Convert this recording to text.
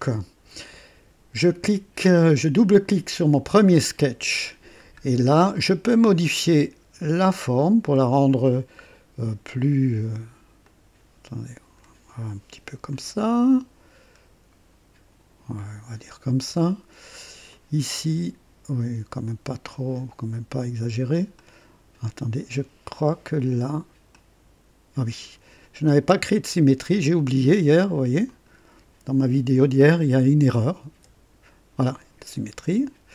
Je double-clique sur mon premier sketch et là je peux modifier la forme pour la rendre plus... attendez, un petit peu comme ça. Ouais, on va dire comme ça. Ici, oui, quand même pas trop, quand même pas exagéré. Attendez, je crois que là... Ah oui, je n'avais pas créé de symétrie, j'ai oublié hier, vous voyez. Dans ma vidéo d'hier, il y a une erreur. Voilà, la symétrie.